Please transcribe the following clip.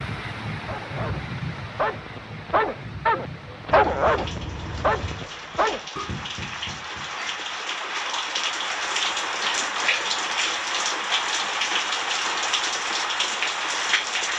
(no speech)